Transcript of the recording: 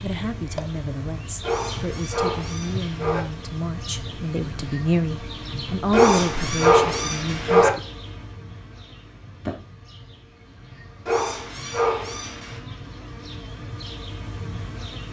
but a happy time nevertheless, for it was taken from year in year to March, when they were to be married, and all the little preparations for the new housekeeping.